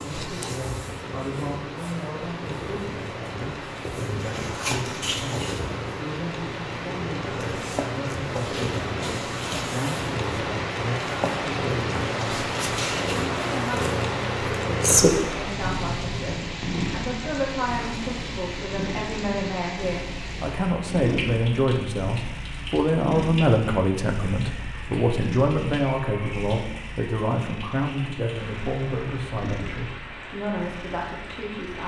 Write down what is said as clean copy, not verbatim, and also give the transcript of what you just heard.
I cannot say that they enjoy themselves, for they are of a melancholy temperament, but what enjoyment they are capable of, they derive from crowding together in the form of recitals.